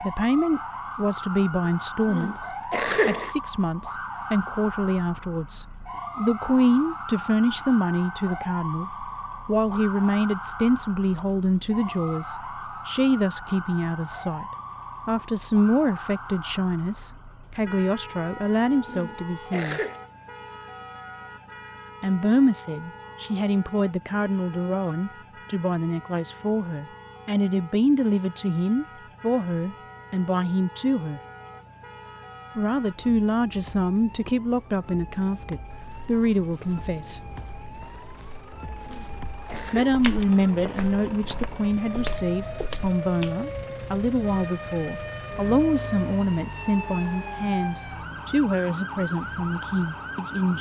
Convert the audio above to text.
The payment was to be by instalments at 6 months and quarterly afterwards. The Queen to furnish the money to the Cardinal, while he remained ostensibly holden to the jewellers, she thus keeping out of sight. After some more affected shyness, Cagliostro allowed himself to be seen, and Boehmer said she had employed the Cardinal de Rohan to buy the necklace for her, and it had been delivered to him, for her, and by him to her. Rather too large a sum to keep locked up in a casket, the reader will confess. Madame remembered a note which the Queen had received from Boehmer a little while before, along with some ornaments sent by his hands to her as a present from the King. In